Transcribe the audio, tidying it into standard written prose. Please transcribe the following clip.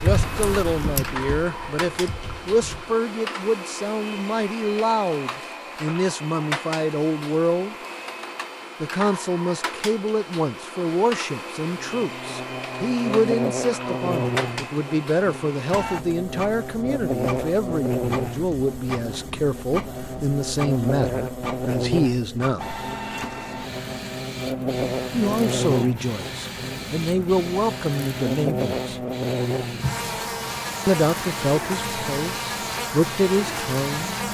Just a little, my dear, but if it whispered, it would sound mighty loud in this mummified old world. The consul must cable at once for warships and troops. He would insist upon it. It would be better for the health of the entire community if every individual would be as careful in the same matter as he is now. You also rejoice, and they will welcome you to neighbors. The doctor felt his pulse, looked at his tongue,